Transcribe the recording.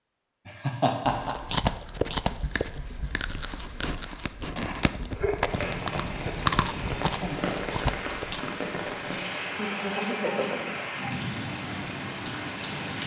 (no speech)